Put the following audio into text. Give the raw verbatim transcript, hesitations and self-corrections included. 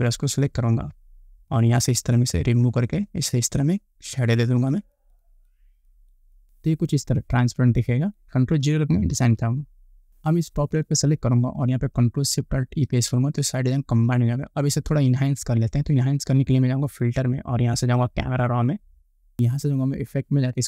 Brush को select करूँगा और यहाँ से इस तरह में से रिमूव करके इसे इस तरह में शेडो दे दूँगा मैं। तो ये कुछ इस तरह ट्रांसपेरेंट दिखेगा। कंट्रोल जीरो में डिज़ाइन करूँगा। अब इस टॉप लेयर पे सेलेक्ट करूँगा और यहाँ पे कंट्रोल शिफ्ट और ई पेस्ट करूँगा तो साइड डिज़ाइन कंबाइन हो जाएगा। अब इसे थोड़ा इनहांस कर लेते हैं। तो इनहांस करने के लिए मैं जाऊँगा फिल्टर में और यहाँ से जाऊँगा कैमरा रॉ में। यहाँ से जाऊँगा मैं इफेक्ट में जाके